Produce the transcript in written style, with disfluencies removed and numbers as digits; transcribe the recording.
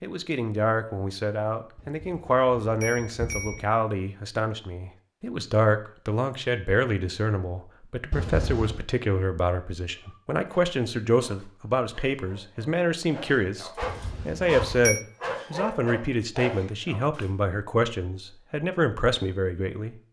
It was getting dark when we set out, and again Quarles' unerring sense of locality astonished me. It was dark, the long shed barely discernible, but the professor was particular about our position. When I questioned Sir Joseph about his papers, his manner seemed curious. As I have said, his often repeated statement that she helped him by her questions had never impressed me very greatly.